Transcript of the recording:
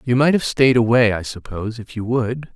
You might have stayed away, I suppose, if you would.